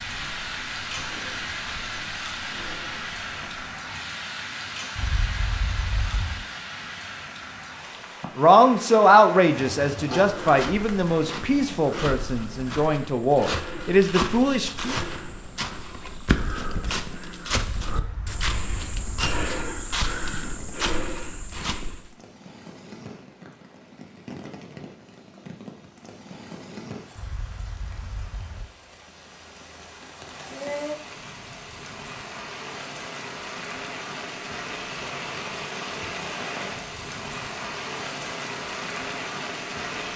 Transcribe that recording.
Wrongs so outrageous as to justify even the most peaceful persons in going to war. It is the foolish...